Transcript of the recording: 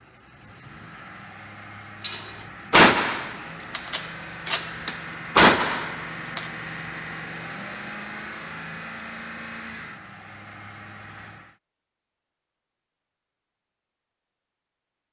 (no speech)